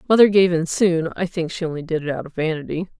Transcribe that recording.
Mother gave in soon. I think she only did it out of vanity.